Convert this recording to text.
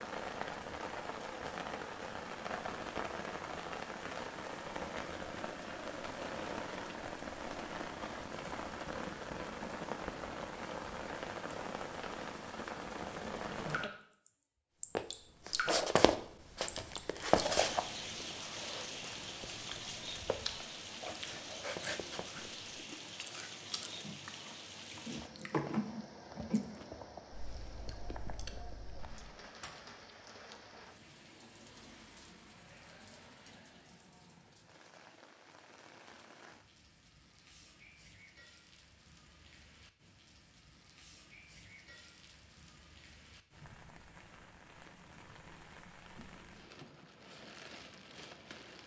(no speech)